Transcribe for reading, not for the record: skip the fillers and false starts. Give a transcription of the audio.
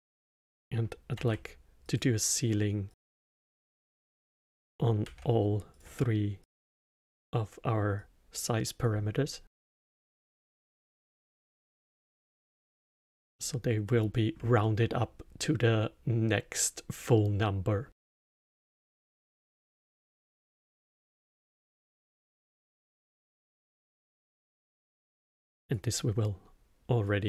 And I'd like to do a ceiling on all 3 of our size parameters. So they will be rounded up to the next full number. And this we will already